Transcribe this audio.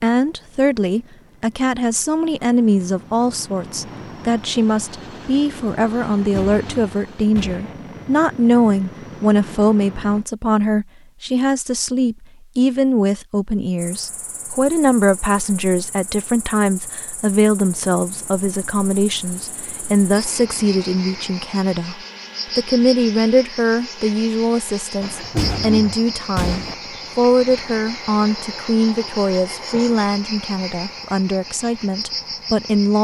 And thirdly, a cat has so many enemies of all sorts that she must be forever on the alert to avert danger. Not knowing when a foe may pounce upon her, she has to sleep even with open ears. Quite a number of passengers at different times availed themselves of his accommodations and thus succeeded in reaching Canada. The committee rendered her the usual assistance and in due time forwarded her on to Queen Victoria's free land in Canada under excitement, but in long